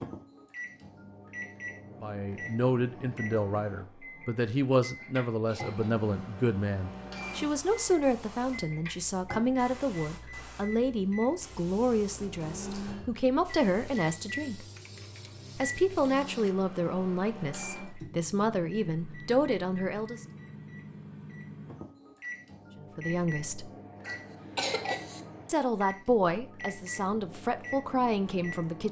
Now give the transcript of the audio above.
by a noted infidel writer, but that he was nevertheless a benevolent, good man. She was no sooner at the fountain than she saw coming out of the wood a lady most gloriously dressed, who came up to her and asked to drink. As people naturally love their own likeness, this mother even doted on her eldest for the youngest. Settle that boy, as the sound of fretful crying came from the kitchen.